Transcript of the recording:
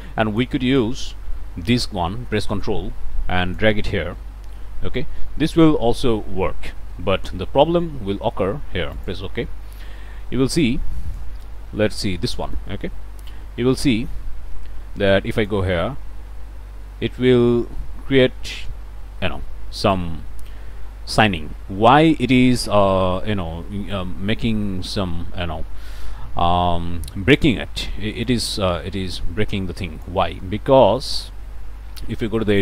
and we could use this one, press Ctrl and drag it here. Okay, this will also work, but the problem will occur here. Press OK. You will see, let's see this one. Okay, you will see that if I go here, it will create some signing. Why it is making some breaking it is breaking the thing. Why? Because if you go to the